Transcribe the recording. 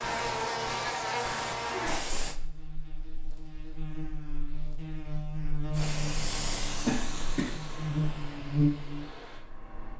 (no speech)